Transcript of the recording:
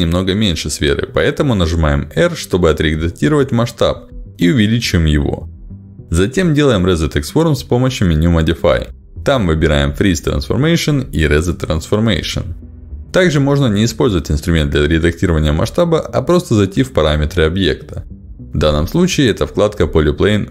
немного меньше сферы, поэтому нажимаем R, чтобы отредактировать масштаб, и увеличиваем его. Затем делаем Reset X-Form с помощью меню Modify. Там выбираем Freeze Transformation и Reset Transformation. Также можно не использовать инструмент для редактирования масштаба, а просто зайти в параметры объекта. В данном случае это вкладка Polyplane